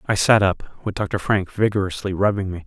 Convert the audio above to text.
I sat up, with Dr. Frank vigorously rubbing me.